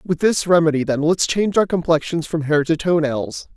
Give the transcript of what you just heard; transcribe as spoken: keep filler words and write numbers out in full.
With this remedy then, let's change our complexions from hair to toenails.